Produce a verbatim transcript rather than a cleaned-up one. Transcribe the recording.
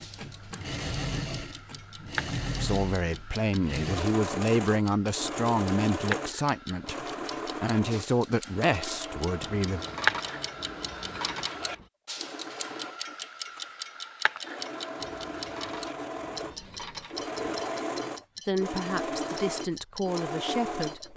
Saw very plainly that he was labouring under strong mental excitement, and he thought that rest would be the... Than perhaps the distant call of a shepherd.